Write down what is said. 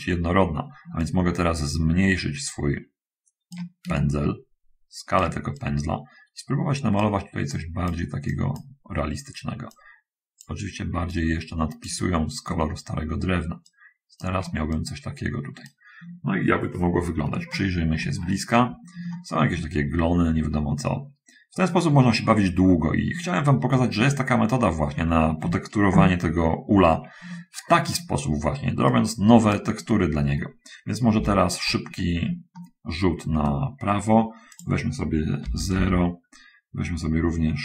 jednorodna, a więc mogę teraz zmniejszyć swój pędzel, skalę tego pędzla i spróbować namalować tutaj coś bardziej takiego realistycznego. Oczywiście bardziej jeszcze nadpisując kolor starego drewna. Teraz miałbym coś takiego tutaj. No i jakby to mogło wyglądać? Przyjrzyjmy się z bliska. Są jakieś takie glony, nie wiadomo co. W ten sposób można się bawić długo i chciałem Wam pokazać, że jest taka metoda właśnie na poteksturowanie tego ula w taki sposób właśnie, robiąc nowe tekstury dla niego. Więc może teraz szybki rzut na prawo. Weźmy sobie 0. Weźmy sobie również